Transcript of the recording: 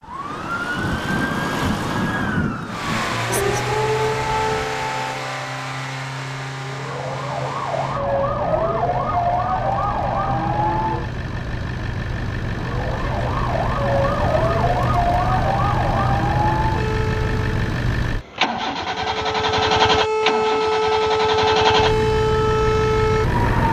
(no speech)